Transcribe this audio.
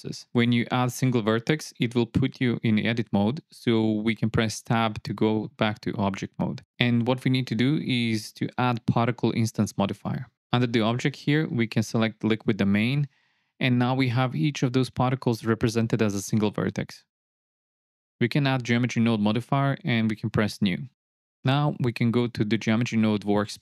When you add single vertex, it will put you in edit mode, so we can press tab to go back to object mode. And what we need to do is to add particle instance modifier. Under the object here, we can select liquid domain, and now we have each of those particles represented as a single vertex. We can add geometry node modifier and we can press new. Now we can go to the geometry node workspace